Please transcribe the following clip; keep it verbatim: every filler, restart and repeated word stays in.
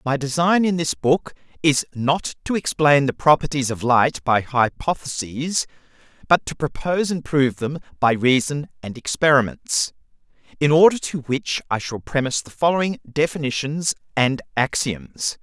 My design in this book is not to explain the properties of light by hypotheses, but to propose and prove them by reason and experiments, in order to which I shall premise the following definitions and axioms.